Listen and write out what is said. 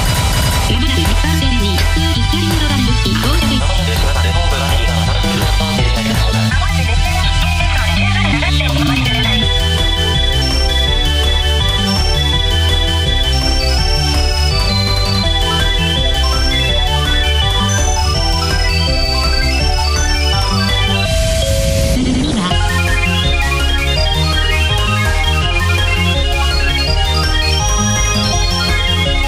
(no speech)